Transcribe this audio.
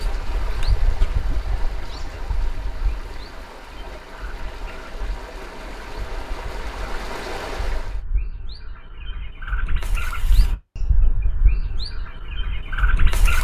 (no speech)